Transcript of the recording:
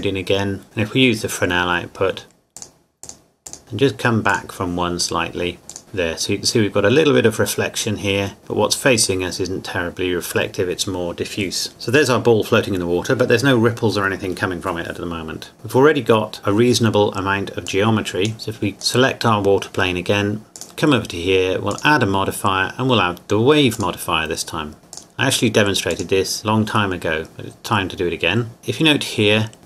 in again, and if we use the Fresnel output and just come back from one slightly there, so you can see we've got a little bit of reflection here, but what's facing us isn't terribly reflective, it's more diffuse. So there's our ball floating in the water, but there's no ripples or anything coming from it at the moment. We've already got a reasonable amount of geometry, so if we select our water plane again, come over to here, we'll add a modifier, and we'll add the wave modifier this time. I actually demonstrated this a long time ago, but it's time to do it again. If you note here,